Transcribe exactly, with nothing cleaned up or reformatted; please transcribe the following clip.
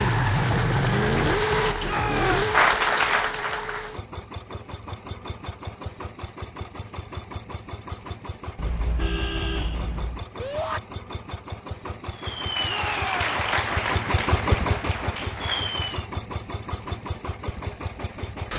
(no speech)